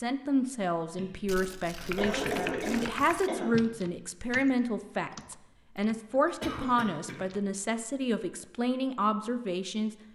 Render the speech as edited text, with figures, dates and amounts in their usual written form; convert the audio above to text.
present themselves in pure speculation. It has its roots in experimental facts, and is forced upon us by the necessity of explaining observations